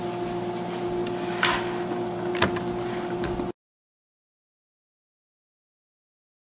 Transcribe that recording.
(no speech)